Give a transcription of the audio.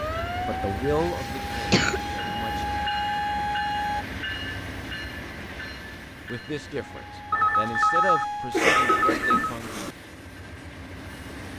but the will of the king is much with this difference, that instead of proceeding directly from